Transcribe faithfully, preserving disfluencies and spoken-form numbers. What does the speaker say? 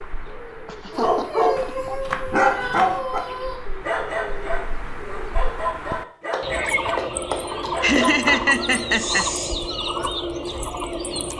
(no speech)